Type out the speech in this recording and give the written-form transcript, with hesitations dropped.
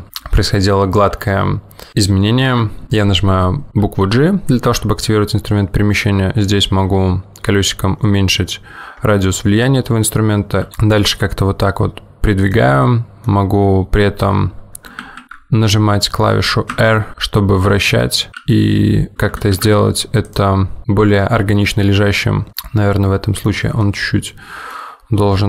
происходило гладкое изменение. Я нажимаю букву G для того, чтобы активировать инструмент перемещения. Здесь могу колесиком уменьшить радиус влияния этого инструмента. Дальше как-то вот так вот придвигаю. Могу при этом нажимать клавишу R, чтобы вращать и как-то сделать это более органично лежащим. Наверное, в этом случае он чуть-чуть должен